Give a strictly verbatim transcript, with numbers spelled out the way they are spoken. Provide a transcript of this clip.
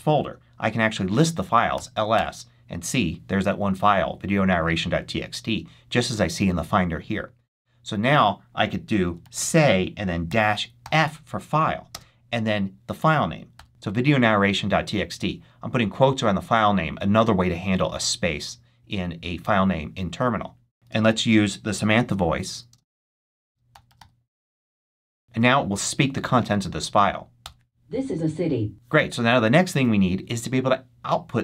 folder. I can actually list the files, ls, and see there's that one file, video narration dot t x t, just as I see in the Finder here. So now I could do say and then dash F for file and then the file name. So video narration dot t x t. I'm putting quotes around the file name, another way to handle a space in a file name in Terminal. And let's use the Samantha voice. And now it will speak the contents of this file. This is a city. Great. So now the next thing we need is to be able to output